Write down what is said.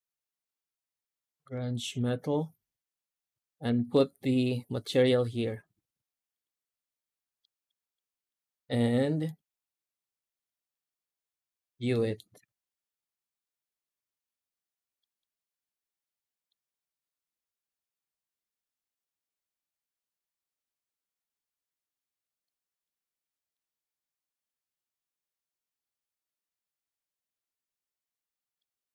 grunge metal, and put the material here. And view it.